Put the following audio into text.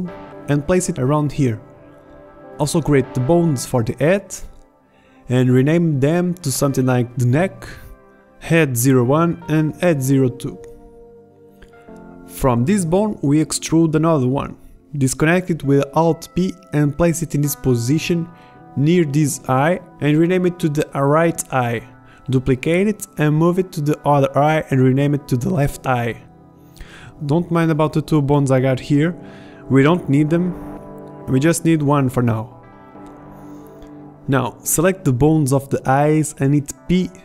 and place it around here. Also create the bones for the head and rename them to something like the neck, head 01 and head 02. From this bone we extrude another one. Disconnect it with Alt P and place it in this position near this eye and rename it to the right eye. Duplicate it and move it to the other eye and rename it to the left eye. Don't mind about the two bones I got here, we don't need them, we just need one for now. Now select the bones of the eyes and hit P